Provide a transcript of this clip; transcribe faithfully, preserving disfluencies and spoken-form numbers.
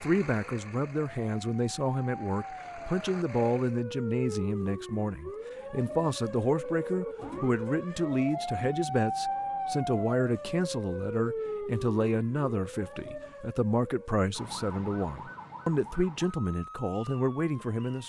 Three backers rubbed their hands when they saw him at work punching the ball in the gymnasium next morning. In Fawcett, the horsebreaker, who had written to Leeds to hedge his bets, sent a wire to cancel the letter and to lay another fifty at the market price of seven to one. That three gentlemen had called and were waiting for him in the